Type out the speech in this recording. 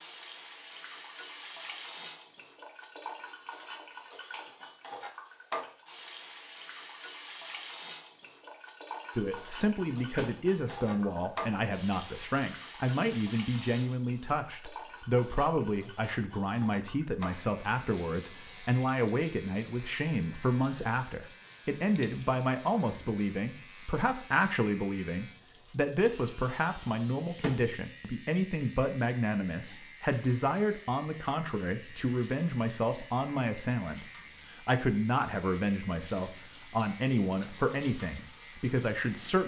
To it simply because it is a stone wall and I have not the strength. I might even be genuinely touched, though probably I should grind my teeth at myself afterwards and lie awake at night with shame for months after. It ended by my almost believing, perhaps actually believing, that this was perhaps my normal condition, to be anything but magnanimous, had desired on the contrary to revenge myself on my assailant. I could not have revenged myself on anyone for anything, because I should certainly